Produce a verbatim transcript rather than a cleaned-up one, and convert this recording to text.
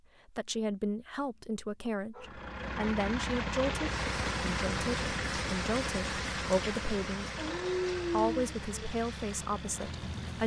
that she had been helped into a carriage, and then she had jolted and jolted and jolted over the paving, always with his pale face opposite,